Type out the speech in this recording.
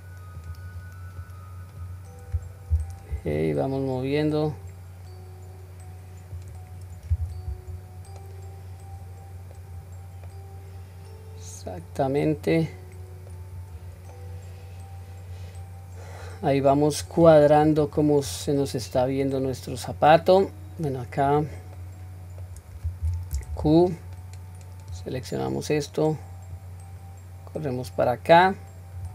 Okay, vamos moviendo. Exactamente. Ahí vamos cuadrando cómo se nos está viendo nuestro zapato. Bueno, acá Q, seleccionamos esto, corremos para acá.